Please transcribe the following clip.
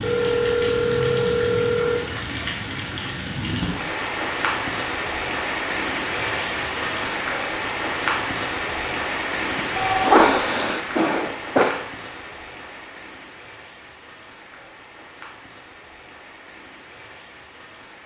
(no speech)